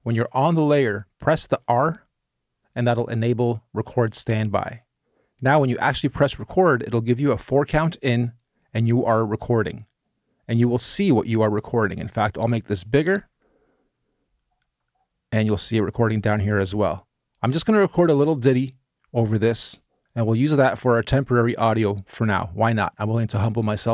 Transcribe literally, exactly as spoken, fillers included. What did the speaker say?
When you're on the layer, press the R and that'll enable record standby. Now, when you actually press record, it'll give you a four count in and you are recording. And you will see what you are recording. In fact, I'll make this bigger and you'll see it recording down here as well. I'm just going to record a little ditty over this and we'll use that for our temporary audio for now. Why not? I'm willing to humble myself